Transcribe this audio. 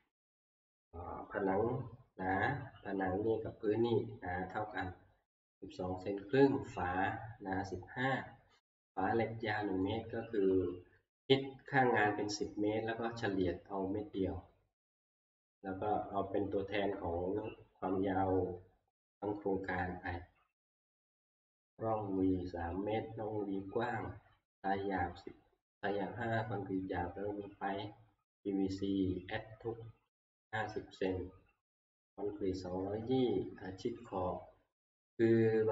ผนังหนาผนังนี่กับพื้นนี่หนาเท่ากัน12 เซนครึ่งฝาหนา15ฝาเหล็กยาว1 เมตรก็คือคิดค่างานเป็น10 เมตรแล้วก็เฉลี่ยเอาเม็ดเดียวแล้วก็เอาเป็นตัวแทนของความยาวทั้งโครงการไปร่อง V 3 เมตรร่อง V กว้างทรายหยาบ5คอนกรีตหยาบแล้วมีไฟ PVC แอดทุก50 เซนคอนกรีต220อาชิดขอบคือ